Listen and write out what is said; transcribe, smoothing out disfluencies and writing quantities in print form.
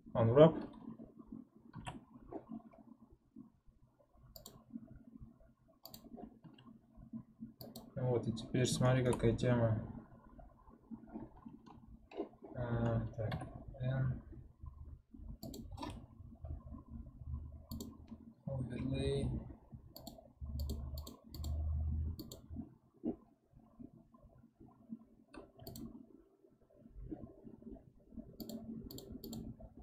unwrap. Вот, и теперь смотри, какая тема. Так, N. Overlay.